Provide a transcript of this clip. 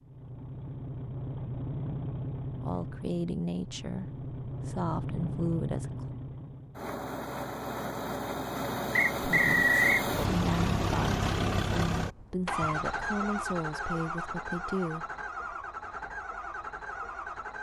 while creating nature soft and fluid as a been said that common souls pay with what they do.